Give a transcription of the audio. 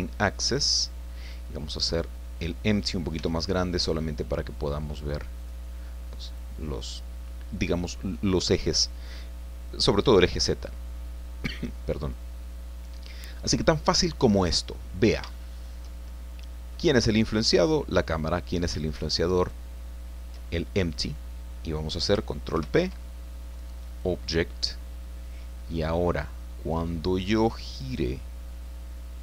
Access, y vamos a hacer el empty un poquito más grande solamente para que podamos ver pues, los ejes, sobre todo el eje Z. Perdón. Así que tan fácil como esto. Vea quién es el influenciado, la cámara, quién es el influenciador, el empty, y vamos a hacer control P, object, y ahora cuando yo gire